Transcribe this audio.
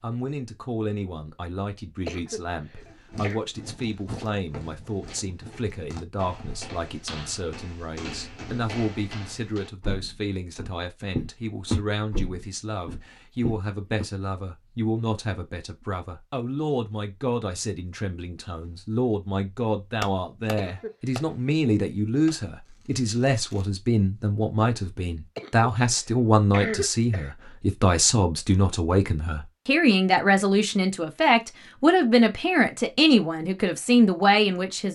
I'm willing to call anyone. I lighted Brigitte's lamp. I watched its feeble flame, and my thoughts seemed to flicker in the darkness like its uncertain rays. Another will be considerate of those feelings that I offend. He will surround you with his love. You will have a better lover. You will not have a better brother. Oh Lord my God, I said in trembling tones. Lord my God, thou art there. It is not merely that you lose her. It is less what has been than what might have been. Thou hast still one night to see her, if thy sobs do not awaken her. Carrying that resolution into effect would have been apparent to anyone who could have seen the way in which his